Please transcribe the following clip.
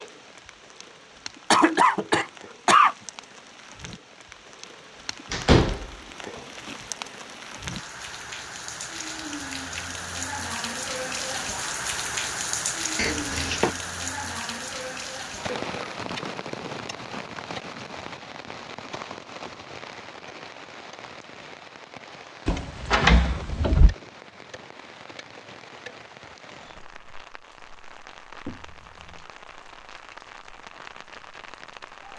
(no speech)